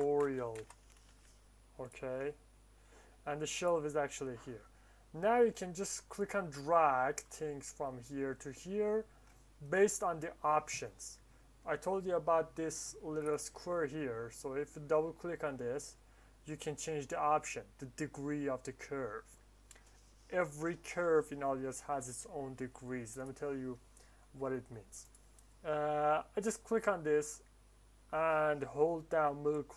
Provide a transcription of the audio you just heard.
tutorial. Okay, and the shelf is actually here. Now you can just click and drag things from here to here based on the options. I told you about this little square here, so if you double click on this, you can change the option, the degree of the curve. Every curve in Alias has its own degrees. Let me tell you what it means. I just click on this and hold down middle